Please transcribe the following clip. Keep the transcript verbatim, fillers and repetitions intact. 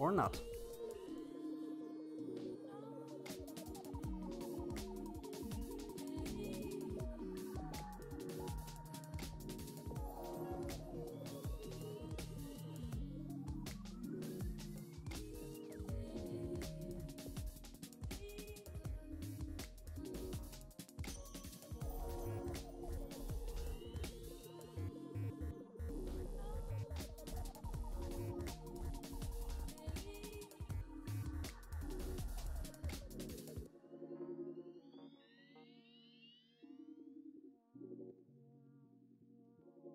Or not.